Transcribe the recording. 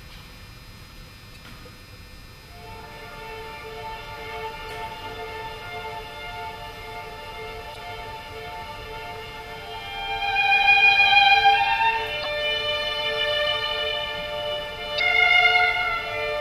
(no speech)